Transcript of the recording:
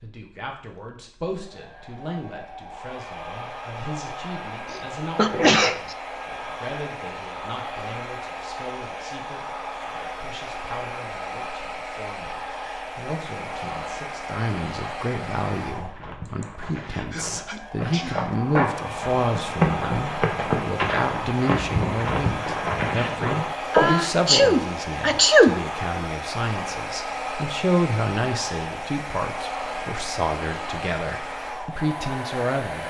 The Duke afterwards boasted to Lenglet du Fresnoy of his achievement as an operator, regretted that he had not been able to discover the secret of the precious powder of the rich formula. He also obtained 6 diamonds of great value on pretense that he could remove the flaws from them without diminishing their weight. Jeffrey produced several of these nails to the Academy of Sciences and showed how nicely the 2 parts were soldered together. Pretense or other,